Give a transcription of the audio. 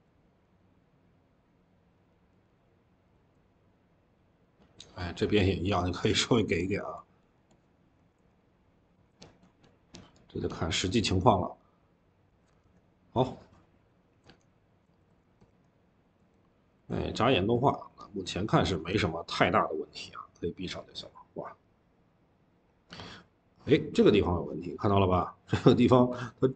哎，这边也一样，你可以稍微给一点啊。这得看实际情况了。好，哎，眨眼动画，目前看是没什么太大的问题啊，可以闭上就行了。哇，哎，这个地方有问题，看到了吧？这个地方它